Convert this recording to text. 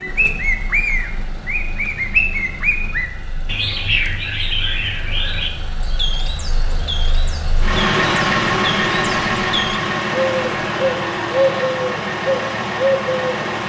(no speech)